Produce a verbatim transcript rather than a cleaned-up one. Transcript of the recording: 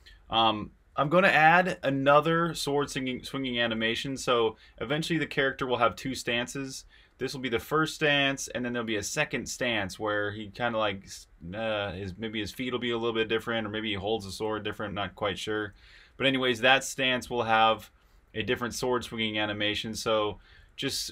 Um, I'm going to add another sword swinging, swinging animation, so eventually the character will have two stances. This will be the first stance, and then there'll be a second stance where he kind of like, uh, his, maybe his feet will be a little bit different, or maybe he holds the sword different, not quite sure. But anyways, that stance will have a different sword swinging animation, so just